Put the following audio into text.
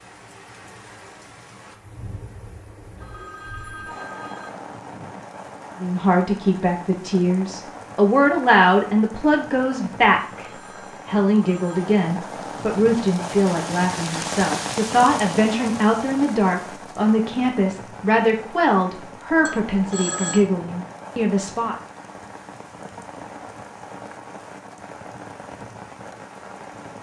Hard to keep back the tears. A word aloud, and the plug goes back. Helen giggled again, but Ruth didn't feel like laughing herself. The thought of venturing out there in the dark on the campus rather quelled her propensity for giggling near the spot.